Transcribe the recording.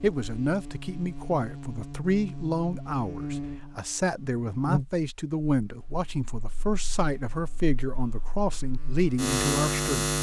It was enough to keep me quiet for the 3 long hours. I sat there with my face to the window, watching for the first sight of her figure on the crossing leading into our street.